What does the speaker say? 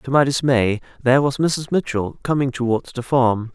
To my dismay, there was Mrs. Mitchell coming towards the farm.